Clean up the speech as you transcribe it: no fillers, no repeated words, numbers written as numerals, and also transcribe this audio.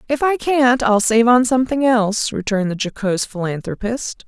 "If I can't, I'll save on something else," returned the jocose philanthropist.